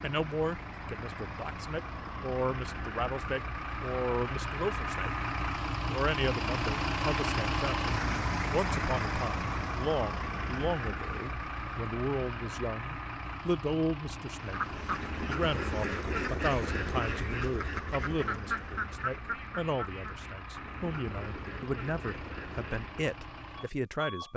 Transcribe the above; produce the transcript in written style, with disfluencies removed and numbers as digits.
And no more can Mr. Blacksmith, or Mr. Rattlesnake, or Mr. Gophersnake, or any other member of the snake family. Once upon a time, long, long ago, when the world was young, lived old Mr. Snake, the grandfather, 1,000 times removed, of little Mr. Green Snake, and all the other snakes, whom, you know, it would never have been it if he had tried his best.